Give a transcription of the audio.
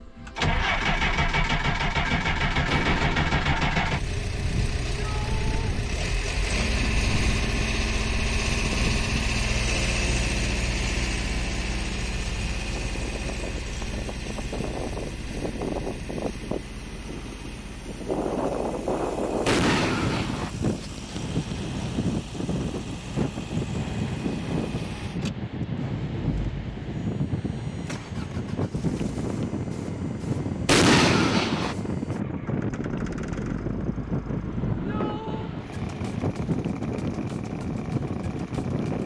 (no speech)